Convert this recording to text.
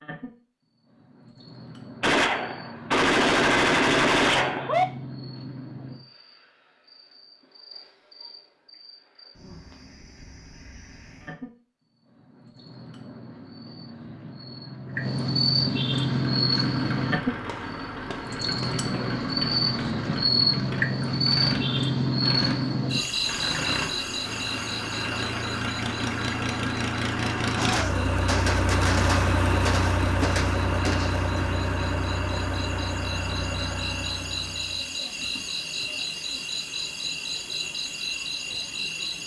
(no speech)